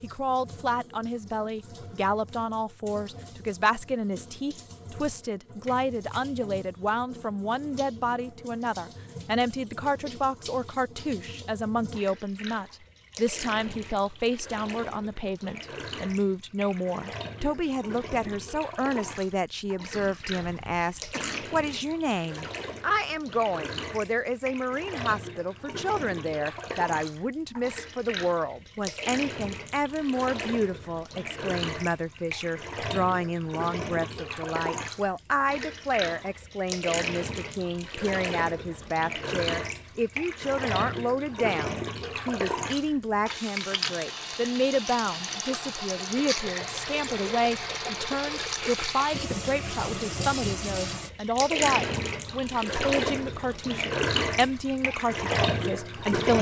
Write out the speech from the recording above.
He crawled flat on his belly, galloped on all fours, took his basket in his teeth, twisted, glided, undulated, wound from one dead body to another, and emptied the cartridge box or cartouche as a monkey opens a nut. This time he fell face downward on the pavement and moved no more. Toby had looked at her so earnestly that she observed him and asked, "What is your name?" "I am going, for there is a marine hospital for children there that I wouldn't miss for the world." "Was anything ever more beautiful?" exclaimed Mother Fisher, drawing in long breaths of delight. "Well, I declare," exclaimed old Mr. King, peering out of his bath chair, "if you children aren't loaded down." He was eating black Hamburg grapes, then made a bound, disappeared, reappeared, scampered away, returned, replied to the grape shot with his thumb at his nose, and all the while went on pillaging the cartouches, emptying the cartridge boxes, and filling